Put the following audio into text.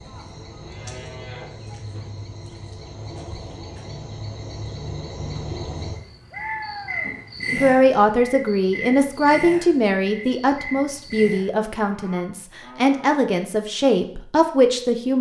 Contemporary authors agree in ascribing to Mary the utmost beauty of countenance and elegance of shape, of which the human